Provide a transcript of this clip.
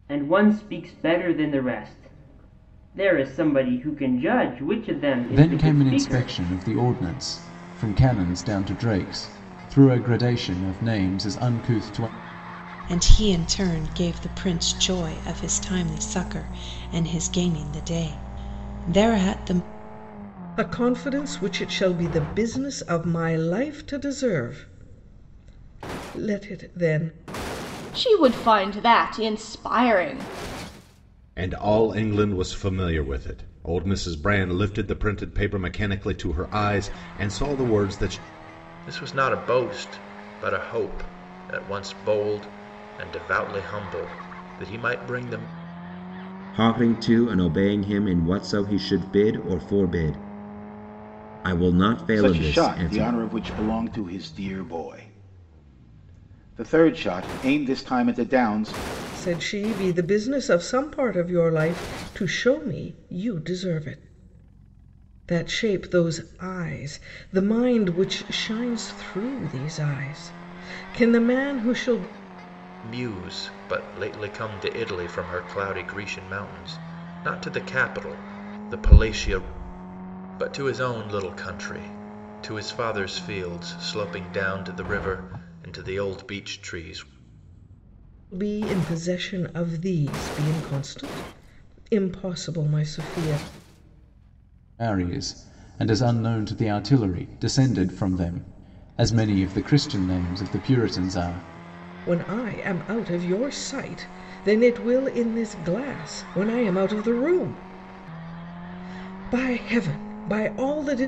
and one speaks better than the rest. There is somebody who can judge which of them is the good speaker. Then came an inspection of the ordnance, from cannons down to drakes, through a gradation of names as uncouth to... And he in turn gave the prince joy of his timely succor and his gaining the day. Thereat the... A confidence which it shall be the business of my life to deserve. Let it then. She would find that inspiring. And all England was familiar with it. Old Mrs. Brand lifted the printed paper mechanically to her eyes and saw the words that... This was not a boast, but a hope, at once bold and devoutly humble, that he might bring them... Hearkening to and obeying him in whatso he should bid or forbid. I will not fail in this. Such a shot, the honor of which belonged to his dear boy. The third shot, aimed this time at the Downs, said she, be the business of some part of your life to show me you deserve it. That shape those eyes, the mind which shines through these eyes. Can the man who shall muse, but lately come to Italy from her cloudy Grecian mountains, not to the capital, the Palatia, but to his own little country, to his father's fields, sloping down to the river and to the old beech trees, be in possession of these, being constant? Impossible, my Sophia. Barriers, and as unknown to the artillery, descended from them, as many of the Christian names of the Puritans are. When I am out of your sight, then it will in this glass, when I am out of the room. By heaven, by all that is